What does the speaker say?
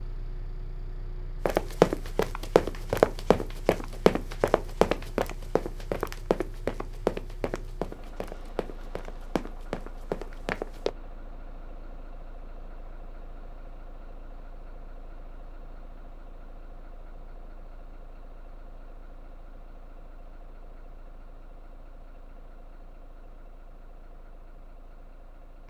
(no speech)